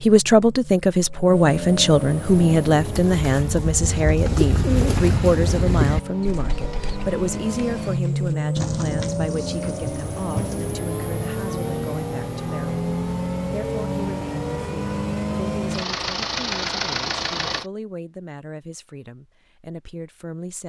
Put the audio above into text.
He was troubled to think of his poor wife and children, whom he had left in the hands of Mrs. Harriet Dean, 3/4 of a mile from Newmarket, but it was easier for him to imagine plans by which he could get them off than to incur the hazard of going back to Maryland. Therefore he remained in fear. Though he was only 23 years of age, he had fully weighed the matter of his freedom, and appeared firmly set